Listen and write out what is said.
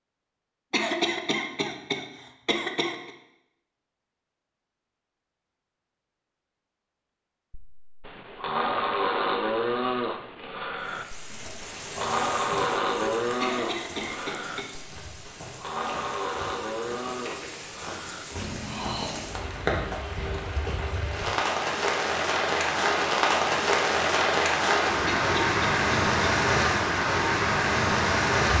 (no speech)